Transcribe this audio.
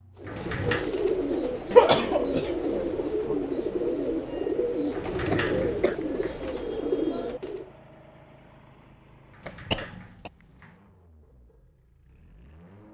(no speech)